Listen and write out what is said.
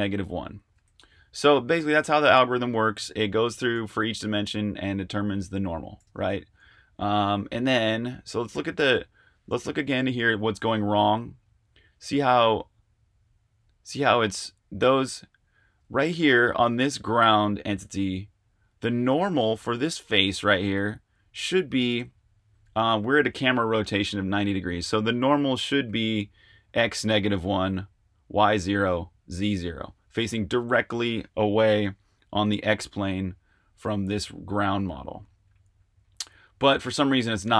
-1. So basically that's how the algorithm works. It goes through for each dimension and determines the normal, right? And then, so let's look again here at what's going wrong. See how it's those right here on this ground entity, the normal for this face right here should be, we're at a camera rotation of 90 degrees. So the normal should be x -1, y 0, z 0, facing directly away on the x plane from this ground model. But for some reason it's not.